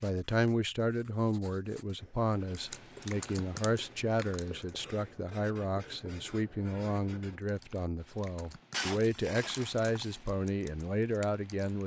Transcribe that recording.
By the time we started homeward, it was upon us, making a harsh chatter as it struck the high rocks and sweeping along the drift on the floe. He waited to exercise his pony and laid her out again